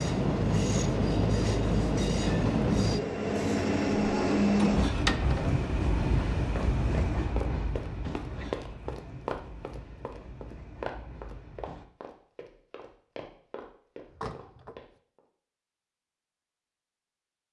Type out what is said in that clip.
(no speech)